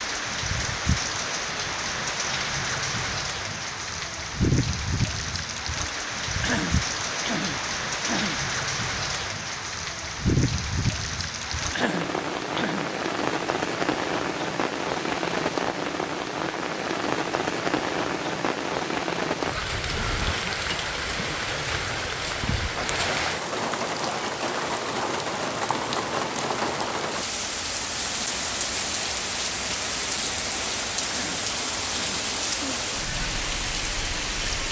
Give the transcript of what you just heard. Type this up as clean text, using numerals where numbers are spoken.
(no speech)